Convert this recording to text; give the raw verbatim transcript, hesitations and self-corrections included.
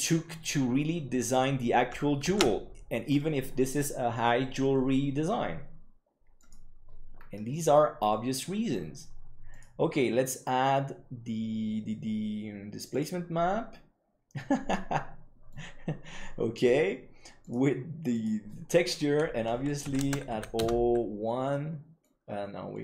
took to really design the actual jewel, and even if this is a high jewelry design. And these are obvious reasons. Okay, let's add the, the, the displacement map. Okay, with the texture, and obviously at O one, uh, now we